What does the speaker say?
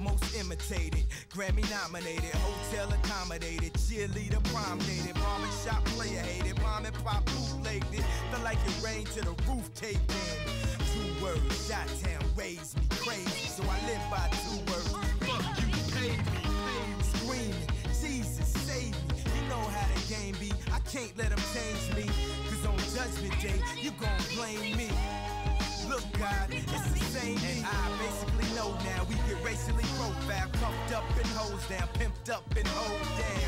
most imitated, Grammy nominated, hotel accommodated, cheerleader prom dated, barbershop player hated, mom and pop bootlegged it, felt like it rained to the roof caved in. 2 words, Shot-Town raised me crazy, so I live by 2 words. Fuck you, pay me. Screaming, Jesus save me. You know how the game be, I can't let them change me. Cause on Judgment Day, you gon' blame me. Look, God, it's the same me. And I basically know now we get racially profiled, puffed up and hosed down, pimped up and hold down.